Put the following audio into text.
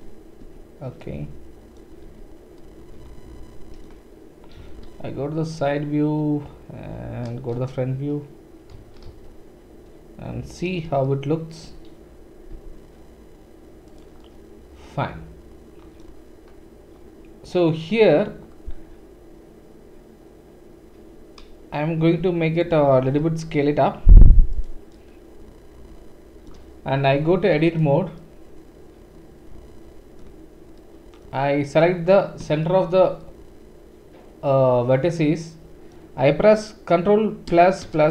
Okay, I go to the side view and go to the front view and see how it looks. Fine. So here I'm going to make it a little bit, scale it up, and I go to edit mode. I select the center of the vertices. I press Ctrl+++